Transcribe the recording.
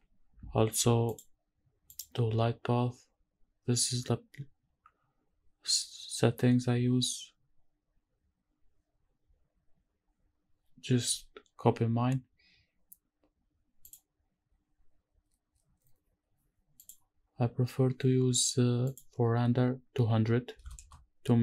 Also do light path. This is the settings I use. Just copy mine. I prefer to use for render 200